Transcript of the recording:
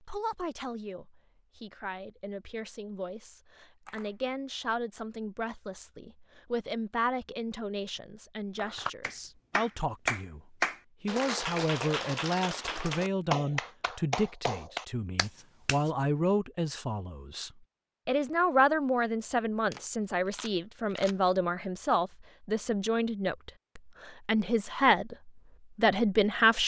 Pull up, I tell you!" he cried in a piercing voice, and again shouted something breathlessly, with emphatic intonations and gestures. "I'll talk to you." He was, however, at last prevailed on to dictate to me, while I wrote as follows. "It is now rather more than 7 months since I received from M. Valdemar himself the subjoined note, and his head, that had been half